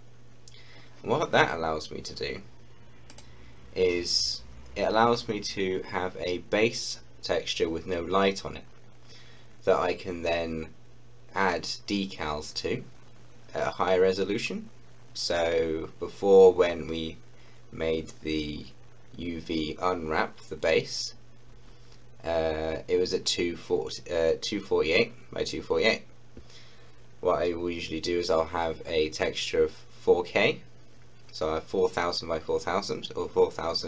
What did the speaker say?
What that allows me to do is it allows me to have a base texture with no light on it that I can then add decals to at a higher resolution. So before, when we made the UV unwrap the base, it was at 248 by 248. What I will usually do is I'll have a texture of 4K, so I have 4000 by 4000 or 4000